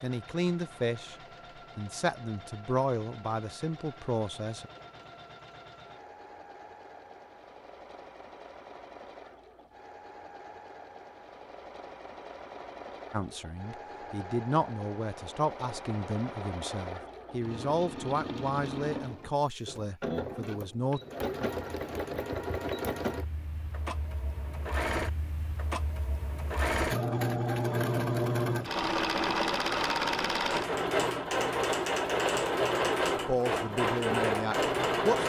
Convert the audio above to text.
Then he cleaned the fish and set them to broil by the simple process answering. He did not know where to stop asking them of himself. He resolved to act wisely and cautiously, for there was no pause the bigger maniac. What's